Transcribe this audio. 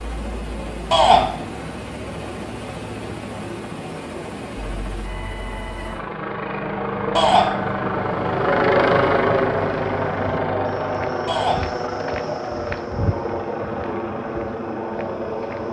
(no speech)